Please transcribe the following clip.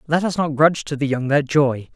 Let us not grudge to the young their joy,